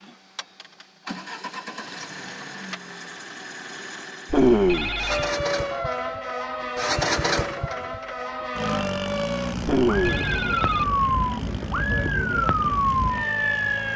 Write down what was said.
(no speech)